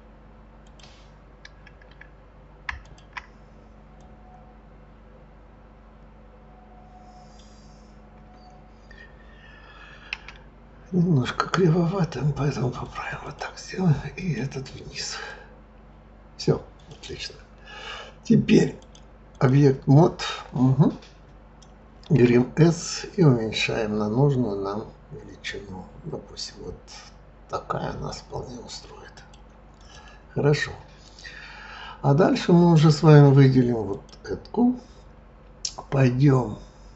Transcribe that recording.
Немножко кривовато, поэтому поправим. Вот так сделаем. И этот вниз. Все, отлично. Теперь объект мод. Угу. Берем S и уменьшаем на нужную нам величину. Допустим, вот такая нас вполне устроит. Хорошо. А дальше мы уже с вами выделим вот эту. Пойдем